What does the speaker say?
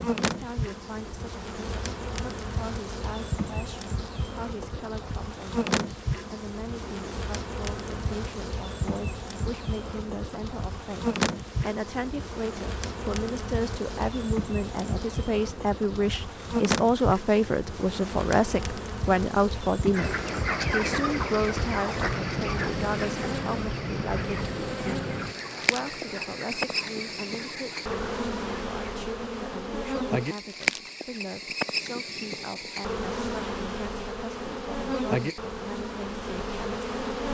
I like how he finds such a perfect balance, how his eyes flash, how his color comes alive, and the many intellectual quotations of voice which make him the center of things. An attentive waiter who ministers to every movement and anticipates every wish is also a favorite with the thoracic when out for dinner. He soon grows tired of the thing regardless of how much he likes it to begin. Well, to the thoracic means unlimited opportunity for achieving the unusual I, evidence, the nerve, so keep up and has such intense capacity for I, enjoying as many things he can.